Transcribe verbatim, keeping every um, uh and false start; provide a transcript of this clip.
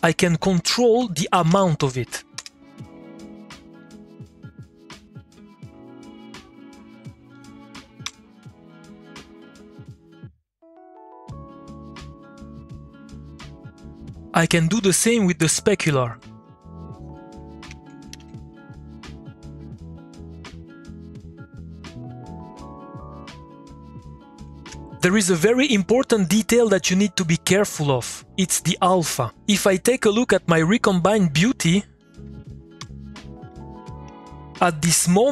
I can control the amount of it. I can do the same with the specular. There is a very important detail that you need to be careful of. It's the alpha. If I take a look at my recombined beauty, at this moment,